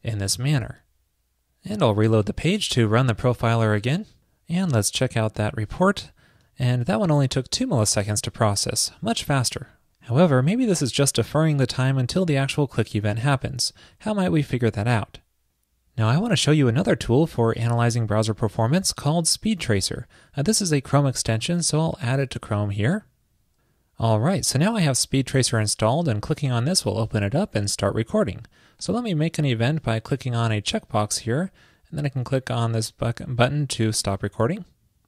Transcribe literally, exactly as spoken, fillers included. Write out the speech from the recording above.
in this manner. And I'll reload the page to run the profiler again. And let's check out that report. And that one only took two milliseconds to process, much faster. However, maybe this is just deferring the time until the actual click event happens. How might we figure that out? Now I want to show you another tool for analyzing browser performance called Speed Tracer. Now, this is a Chrome extension, so I'll add it to Chrome here. Alright, so now I have Speed Tracer installed, and clicking on this will open it up and start recording. So let me make an event by clicking on a checkbox here, and then I can click on this button to stop recording.